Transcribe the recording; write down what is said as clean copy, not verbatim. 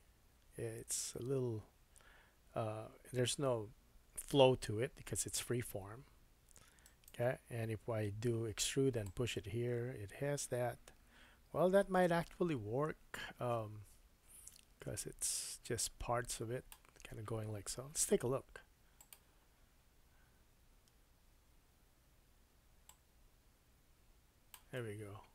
It's a little, there's no flow to it because it's free form. Okay, and if I do extrude and push it here, it has that. Well, that might actually work because it's just parts of it kind of going like so. Let's take a look. There we go.